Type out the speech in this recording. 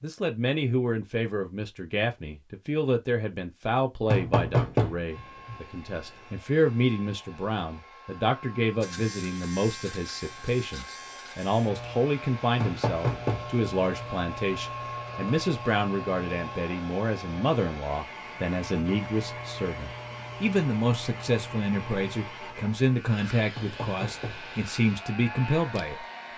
This led many who were in favor of Mr. Gaffney to feel that there had been foul play by Dr. Ray, the contestant. In fear of meeting Mr. Brown, the doctor gave up visiting the most of his sick patients, and almost wholly confined himself to his large plantation. And Mrs. Brown regarded Aunt Betty more as a mother-in-law than as a negress servant. Even the most successful enterpriser comes into contact with cost and seems to be compelled by it.